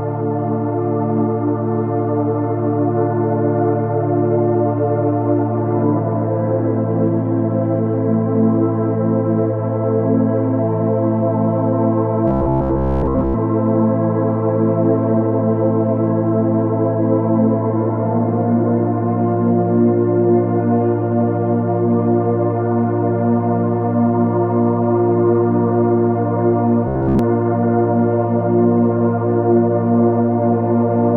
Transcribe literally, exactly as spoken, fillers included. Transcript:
(no speech)